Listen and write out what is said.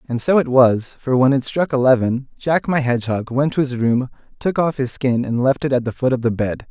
And so it was, for when it struck 11, Jack my Hedgehog went to his room, took off his skin and left it at the foot of the bed.